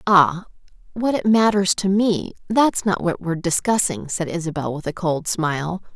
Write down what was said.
Ah, what it matters to me, that's not what we're discussing, said Isabel with a cold smile.